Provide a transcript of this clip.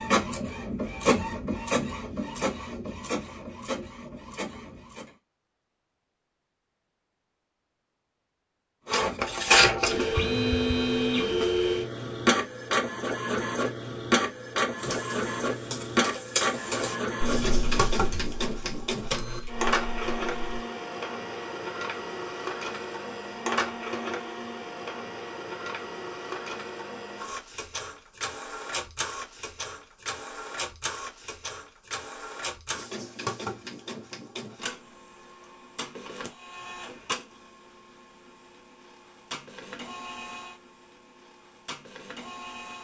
(no speech)